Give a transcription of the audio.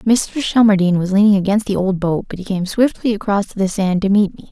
Mr. Shelmardine was leaning against the old boat, but he came swiftly across to the sand to meet me.